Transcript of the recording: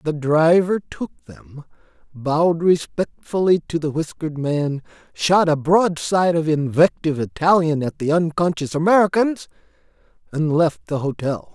The driver took them, bowed respectfully to the whiskered man, shot a broadside of invective Italian at the unconscious Americans, and left the hotel.